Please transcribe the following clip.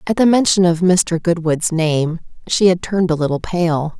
At the mention of Mr. Goodwood's name, she had turned a little pale.